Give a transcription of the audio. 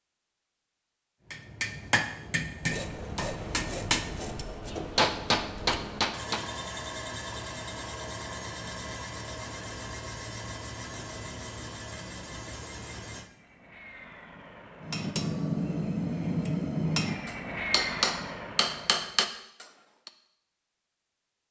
(no speech)